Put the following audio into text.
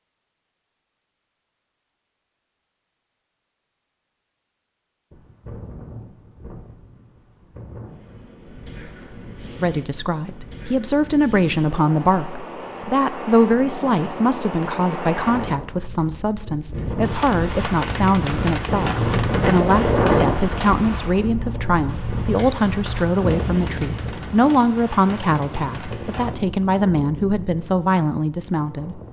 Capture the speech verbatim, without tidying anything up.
Reddy described, he observed an abrasion upon the bark. That, though very slight, must have been caused by contact with some substance, as hard, if not sounder, than itself. In a last step, his countenance radiant of triumph, the old hunter strode away from the tree, no longer upon the cattle path, but that taken by the man who had been so violently dismounted.